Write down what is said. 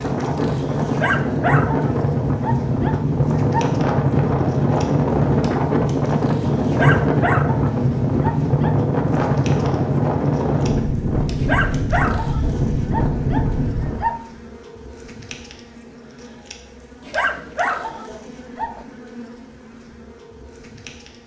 (no speech)